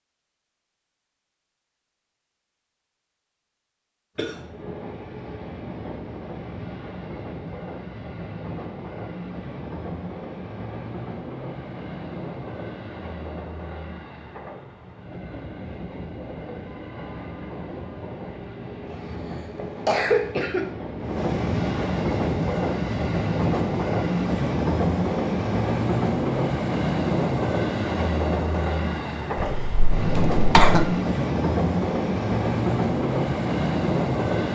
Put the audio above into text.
(no speech)